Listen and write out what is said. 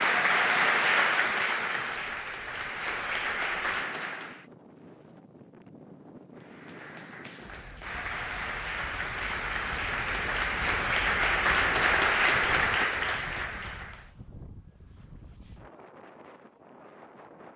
(no speech)